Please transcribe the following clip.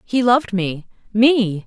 He loved me. Me.